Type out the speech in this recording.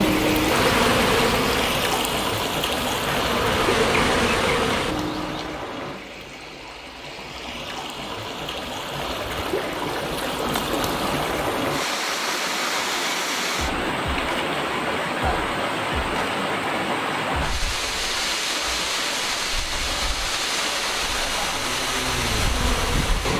(no speech)